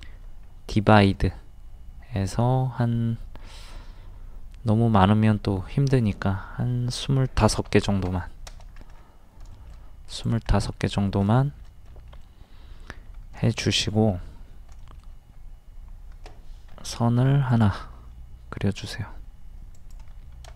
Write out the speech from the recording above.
디바이드 해서 한 너무 많으면 또 힘드니까 한 25개 정도만 25개 정도만 해주시고 선을 하나 그려주세요.